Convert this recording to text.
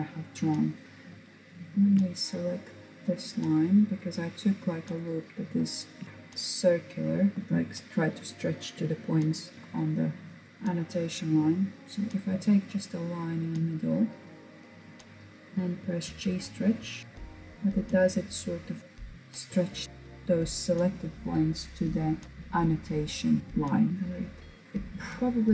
I have drawn. And I select this line because I took like a loop that is circular, like try to stretch to the points on the annotation line. So if I take just a line in the middle and press G stretch, what it does, it sort of stretch those selected points to the annotation line. It probably